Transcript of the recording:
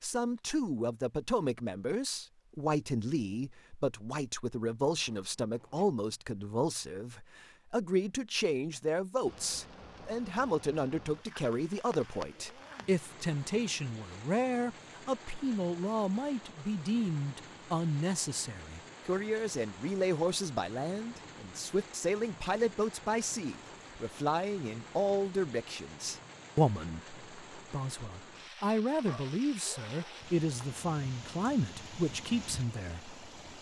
Some 2 of the Potomac members, White and Lee, but White with a revulsion of stomach almost convulsive, agreed to change their votes, and Hamilton undertook to carry the other point. If temptation were rare, a penal law might be deemed unnecessary. Couriers and relay horses by land, and swift-sailing pilot boats by sea were flying in all directions. Woman. Boswell. I rather believe, sir, it is the fine climate which keeps him there.